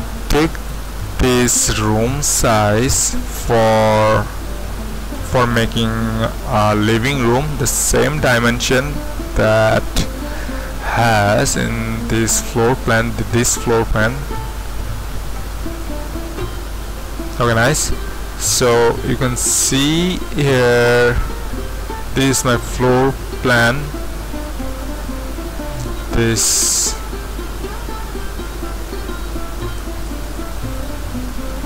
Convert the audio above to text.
take this room size for making a living room, the same dimension that has in this floor plan, Okay, nice. So you can see here, this is my floor plan. This